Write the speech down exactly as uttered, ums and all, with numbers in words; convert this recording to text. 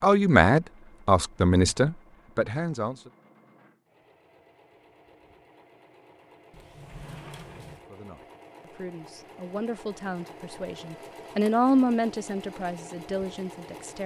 "Are you mad?" asked the minister, but Hans answered, Prudence, a wonderful talent of persuasion, and in all momentous enterprises a diligence and dexterity